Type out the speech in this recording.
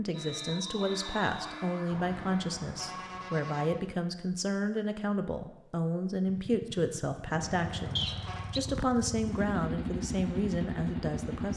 existence to what is past only by consciousness, whereby it becomes concerned and accountable, owns and imputes to itself past actions, just upon the same ground and for the same reason as it does the present.